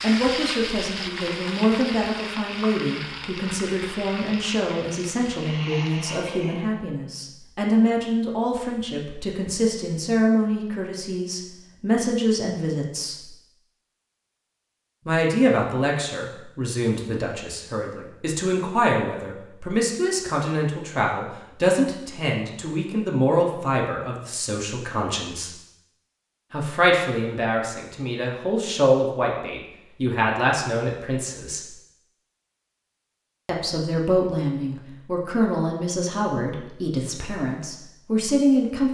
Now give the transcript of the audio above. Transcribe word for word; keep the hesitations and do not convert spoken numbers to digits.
And what was her present behavior more than that of a fine lady who considered form and show as essential ingredients of human happiness, and imagined all friendship to consist in ceremony, courtesies, messages, and visits? My idea about the lecture, resumed the Duchess hurriedly, is to inquire whether promiscuous continental travel doesn't tend to weaken the moral fiber of the social conscience. How frightfully embarrassing to meet a whole shoal of whitebait you had last known at Prince's. Steps of their boat landing, where Colonel and Missus Howard, Edith's parents, were sitting in comfort